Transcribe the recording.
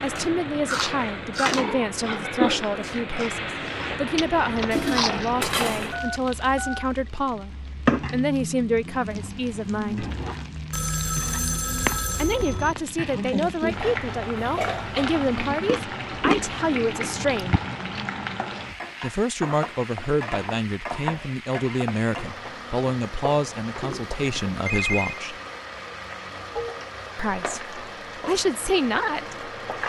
As timidly as a child, the Breton advanced over the threshold a few paces, looking about him in a kind of lost way until his eyes encountered Paula, and then he seemed to recover his ease of mind. And then you've got to see that they know the right people, don't you know? And give them parties? I tell you, it's a strain. The first remark overheard by Lanyard came from the elderly American, following the pause and the consultation of his watch. Price. I should say not.